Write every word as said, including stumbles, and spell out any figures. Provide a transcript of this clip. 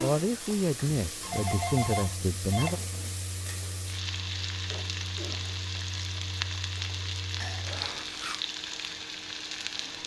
Or if we admit a disinterested benevolence.